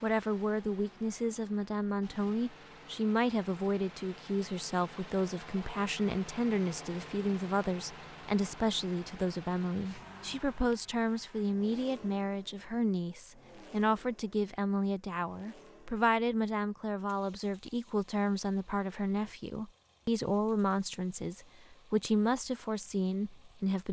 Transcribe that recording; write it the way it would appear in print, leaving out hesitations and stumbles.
Whatever were the weaknesses of Madame Montoni, she might have avoided to accuse herself with those of compassion and tenderness to the feelings of others, and especially to those of Emily. She proposed terms for the immediate marriage of her niece, and offered to give Emily a dower, provided Madame Clairval observed equal terms on the part of her nephew. These oral remonstrances, which he must have foreseen and have